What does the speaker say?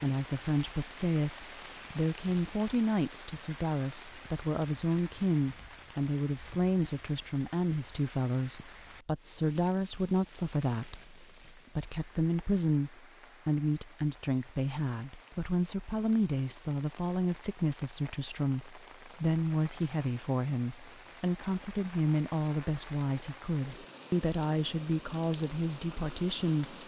And as the French book saith, there came 40 knights to Sir Darras that were of his own kin, and they would have slain Sir Tristram and his 2 fellows, but Sir Darras would not suffer that, but kept them in prison, and meat and drink they had. But when Sir Palomides saw the falling of sickness of Sir Tristram, then was he heavy for him, and comforted him in all the best wise he could. That I should be cause of his departition,